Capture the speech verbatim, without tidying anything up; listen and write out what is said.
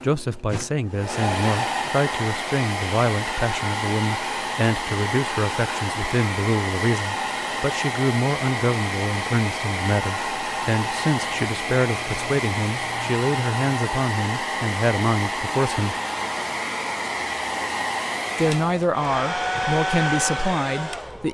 Joseph, by saying this and more, tried to restrain the violent passion of the woman, and to reduce her affections within the rule of reason. But she grew more ungovernable and earnest in the matter, and since she despaired of persuading him, she laid her hands upon him, and had a mind to force him. There neither are, nor can be supplied,